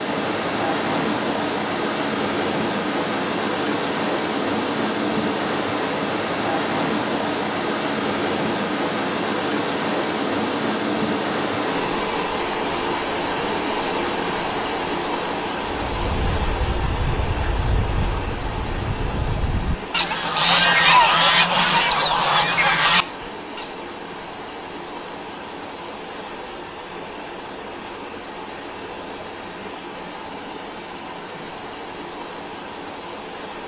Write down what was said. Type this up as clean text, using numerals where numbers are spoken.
(no speech)